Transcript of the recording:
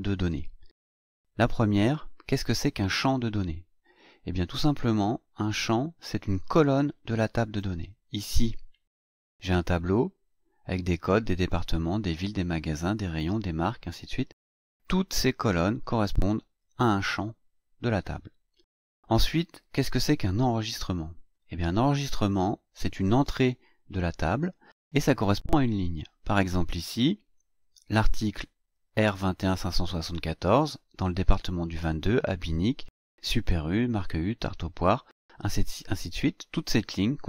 de données. La première, qu'est-ce que c'est qu'un champ de données? Eh bien tout simplement, un champ, c'est une colonne de la table de données. Ici, j'ai un tableau avec des codes, des départements, des villes, des magasins, des rayons, des marques, ainsi de suite. Toutes ces colonnes correspondent à un champ de la table. Ensuite, qu'est-ce que c'est qu'un enregistrement? Eh bien un enregistrement, c'est une entrée de la table et ça correspond à une ligne. Par exemple ici, l'article R21574 dans le département du 22 à Binic, Super U, Marque U, Tarte aux poires, ainsi de suite. Toute cette ligne